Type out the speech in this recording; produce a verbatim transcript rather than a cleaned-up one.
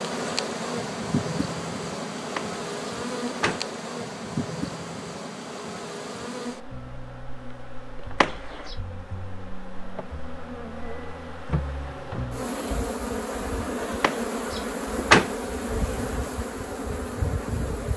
(no speech)